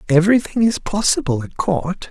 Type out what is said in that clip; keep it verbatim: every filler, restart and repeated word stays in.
Everything is possible at court.